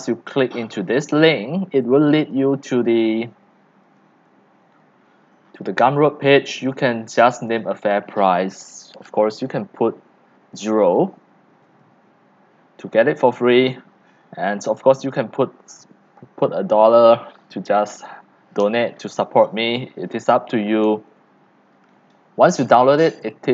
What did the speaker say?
you click into this link, it will lead you to the Gumroad page. You can just name a fair price. Of course, you can put 0 to get it for free, and of course you can put $1 to just donate to support me. It is up to you. Once you download it, it